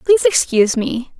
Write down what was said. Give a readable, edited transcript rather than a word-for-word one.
Please excuse me.